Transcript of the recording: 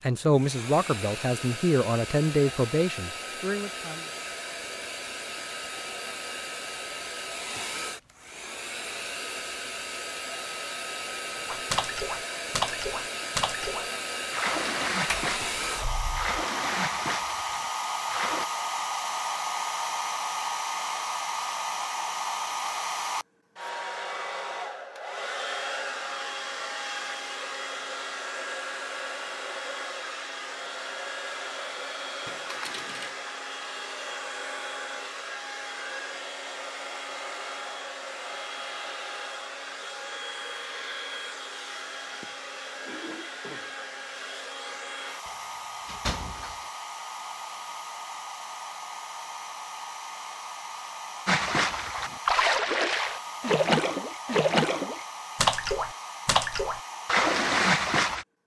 And so Mrs. Rockerbilt has them here on a 10-day probation, during which time...